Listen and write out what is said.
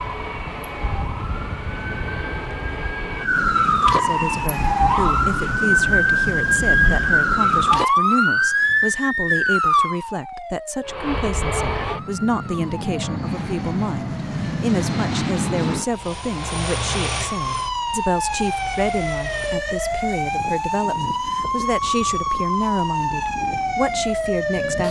said Isabel, who, if it pleased her to hear it said that her accomplishments were numerous, was happily able to reflect that such complacency was not the indication of a feeble mind, inasmuch as there were several things in which she excelled. Isabel's chief dread in life at this period of her development was that she should appear narrow-minded. What she feared next